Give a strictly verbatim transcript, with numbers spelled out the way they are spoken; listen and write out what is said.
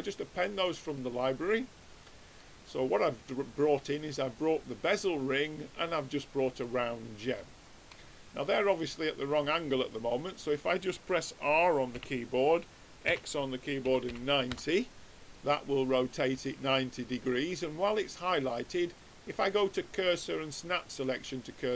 just append those from the library. So what I've brought in is I've brought the bezel ring and I've just brought a round gem. Now they're obviously at the wrong angle at the moment, so if I just press R on the keyboard, X on the keyboard and ninety, that will rotate it ninety degrees, and while it's highlighted, if I go to cursor and snap selection to cursor